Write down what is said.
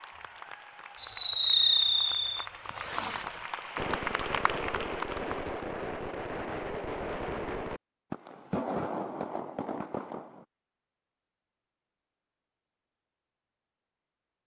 (no speech)